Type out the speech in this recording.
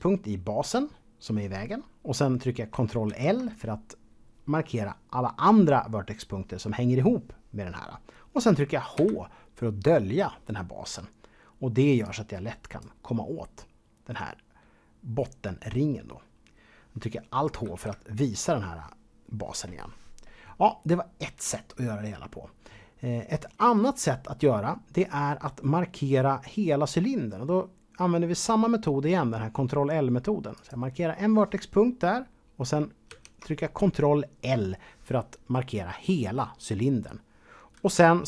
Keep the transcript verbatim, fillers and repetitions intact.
punkt i basen som är i vägen. Och sen trycker jag kontroll L för att markera alla andra vertexpunkter som hänger ihop med den här. Och sen trycker jag H för att dölja den här basen. Och det gör så att jag lätt kan komma åt den här bottenringen då. Jag trycker Alt H för att visa den här basen igen. Ja, det var ett sätt att göra det hela på. Ett annat sätt att göra, det är att markera hela cylindern. Och då använder vi samma metod igen, den här kontroll L-metoden. Så jag markerar en vertexpunkt där och sen trycker jag kontroll L för att markera hela cylindern. Och sen